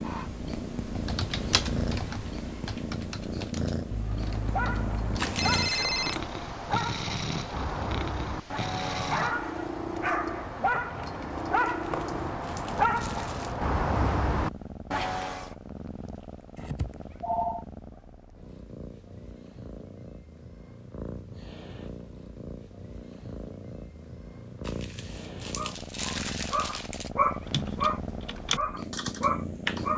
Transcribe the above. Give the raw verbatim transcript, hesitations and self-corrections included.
(no speech)